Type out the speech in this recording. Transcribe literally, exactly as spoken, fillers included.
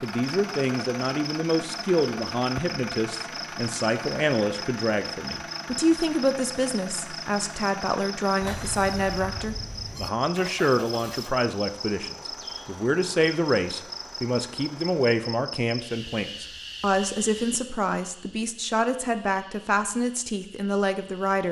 But these are things that not even the most skilled of the Han hypnotists and psychoanalysts could drag from me. What do you think about this business? Asked Tad Butler, drawing up beside Ned Rector. The Hans are sure to launch reprisal expeditions. If we're to save the race, we must keep them away from our camps and plants. As if in surprise, the beast shot its head back to fasten its teeth in the leg of the rider.